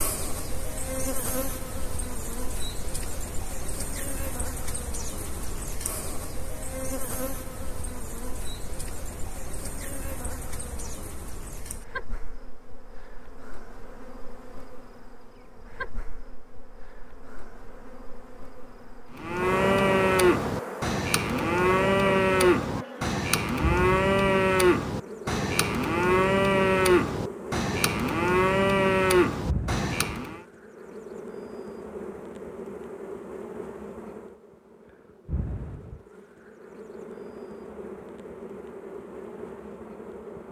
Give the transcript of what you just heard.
(no speech)